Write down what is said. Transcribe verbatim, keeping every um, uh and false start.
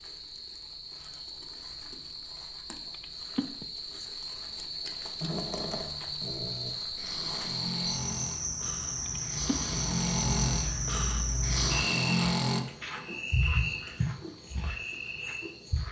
(no speech)